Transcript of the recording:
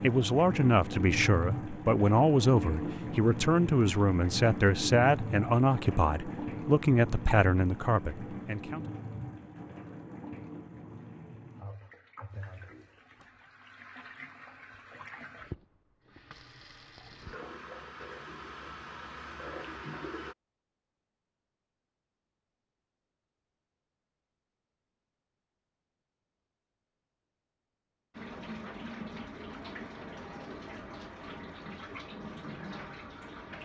It was large enough to be sure, but when all was over, he returned to his room and sat there sad and unoccupied, looking at the pattern in the carpet, and counting.